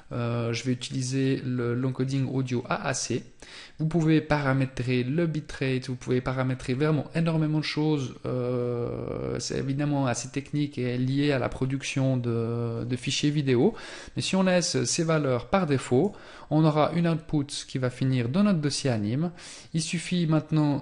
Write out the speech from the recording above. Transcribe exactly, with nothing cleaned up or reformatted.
Euh, je vais utiliser l'encoding audio A A C. Vous pouvez paramétrer le bitrate, vous pouvez paramétrer vraiment énormément de choses. Euh, c'est évidemment assez technique et lié à la production de, de fichiers vidéo. Mais si on laisse ces valeurs par défaut, on aura une output qui va finir dans notre dossier anime. Il suffit maintenant